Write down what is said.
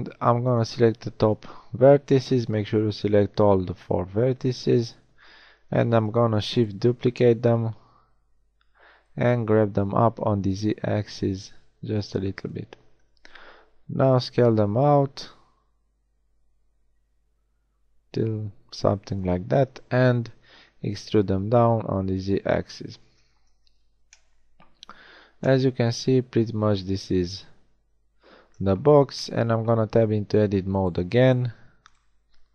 I'm gonna select the top vertices, make sure to select all the 4 vertices, and I'm gonna shift duplicate them and grab them up on the z-axis just a little bit. Now scale them out till something like that and extrude them down on the z-axis. As you can see, pretty much this is the box, and I'm gonna tab into edit mode again